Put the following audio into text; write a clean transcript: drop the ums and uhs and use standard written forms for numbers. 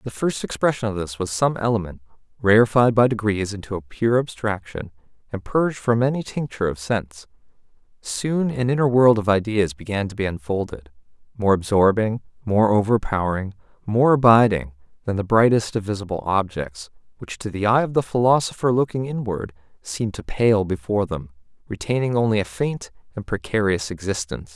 The first expression of this was some element, rarefied by degrees into a pure abstraction, and purged from any tincture of sense. Soon an inner world of ideas began to be unfolded, more absorbing, more overpowering, more abiding than the brightest of visible objects, which to the eye of the philosopher looking inward seemed to pale before them, retaining only a faint and precarious existence.